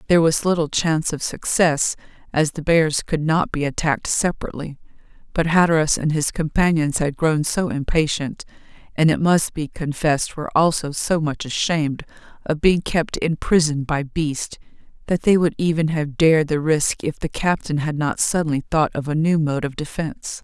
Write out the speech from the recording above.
There was little chance of success, as the bears could not be attacked separately, but Hatteras and his companions had grown so impatient, and it must be confessed were also so much ashamed of being kept in prison by beasts, that they would even have dared the risk if the captain had not suddenly thought of a new mode of defense.